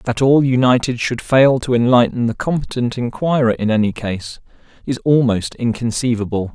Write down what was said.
That all United should fail to enlighten the competent inquirer in any case is almost inconceivable.